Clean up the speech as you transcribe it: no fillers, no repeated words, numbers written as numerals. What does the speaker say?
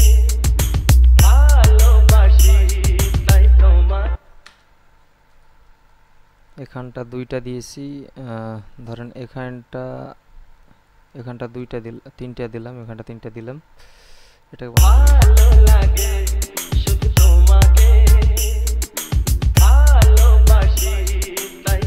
এখানটা দুইটা দিয়েছি, ধরেন এখানটা দুইটা দিলাম, তিনটা দিলাম, এখানটা তিনটা দিলাম। এটা ভালো লাগে শুধু তোমাকে ভালোবাসি।